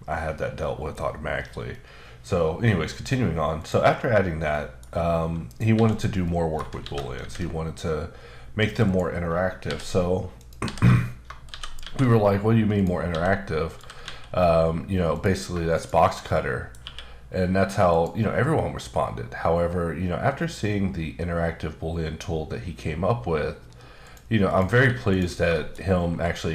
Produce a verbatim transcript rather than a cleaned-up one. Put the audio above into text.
I had that dealt with automatically. So anyways, continuing on. So after adding that, um, he wanted to do more work with Booleans. He wanted to make them more interactive. So we were like, what do you mean more interactive? Um, you know, basically that's box cutter. And that's how, you know, everyone responded. However, you know, after seeing the interactive Boolean tool that he came up with, you know, I'm very pleased at him actually